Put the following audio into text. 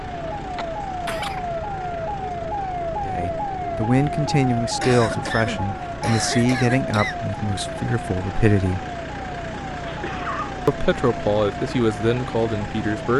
The wind continuing still to freshen, and the sea getting up with most fearful rapidity. Petropaul, as he was then called in Petersburg,